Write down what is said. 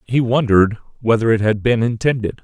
He wondered whether it had been intended.